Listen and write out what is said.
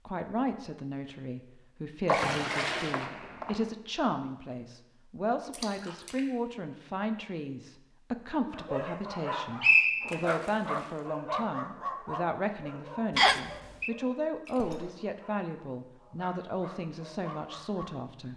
"Quite right," said the notary, who feared to lose his fee. "It is a charming place, well supplied with spring water and fine trees. A comfortable habitation, although abandoned for a long time, without reckoning the furniture, which although old is yet valuable, now that old things are so much sought after."